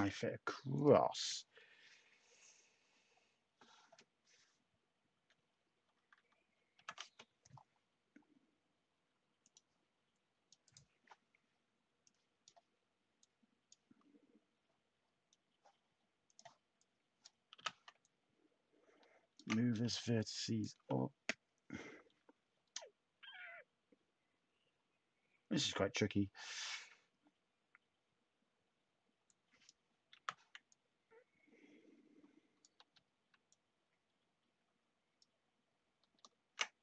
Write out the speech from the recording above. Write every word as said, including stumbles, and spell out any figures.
knife it across. Move his vertices up. This is quite tricky.